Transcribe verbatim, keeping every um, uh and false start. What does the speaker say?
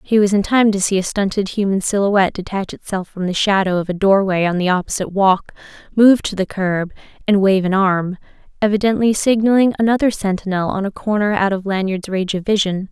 He was in time to see a stunted human silhouette detach itself from the shadow of a doorway on the opposite walk, move to the curb, and wave an arm, evidently signaling another sentinel on a corner out of Lanyard's range of vision.